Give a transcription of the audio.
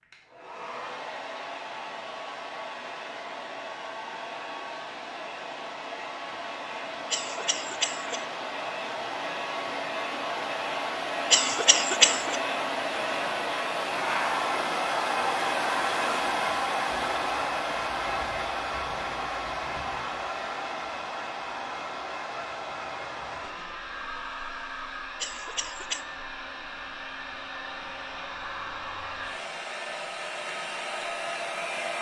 (no speech)